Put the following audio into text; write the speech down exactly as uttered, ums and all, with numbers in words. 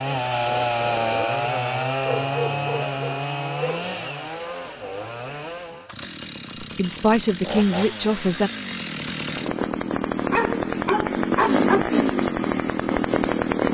In spite of the king's rich offers,